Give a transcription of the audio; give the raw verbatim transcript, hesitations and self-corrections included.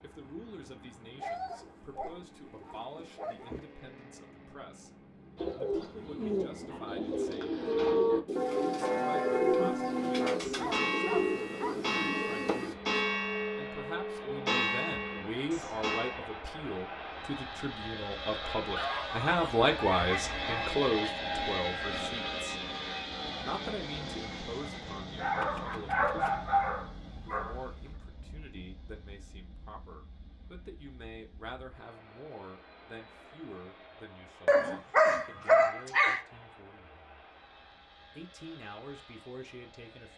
If the rulers of these nations proposed to abolish the independence of the press, the people would be justified in saying, and perhaps we may then waive our right of appeal to the tribunal of public. I have likewise enclosed twelve receipts. Not that I mean to impose upon you a trouble of prison, with more importunity than may seem proper, but that you may rather have more than fewer than you shall want. eighteen hours before she had taken a